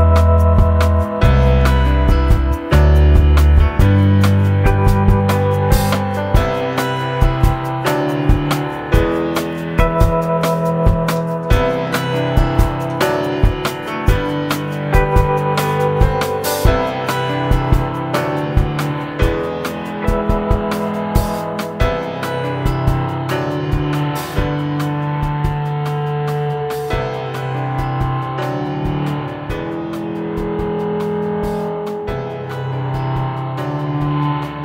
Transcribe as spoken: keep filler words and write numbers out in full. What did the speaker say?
(no speech)